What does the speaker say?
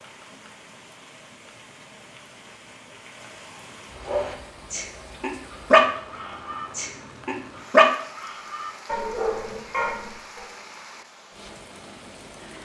(no speech)